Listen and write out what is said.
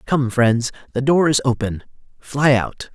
Come, friends, the door is open. Fly out.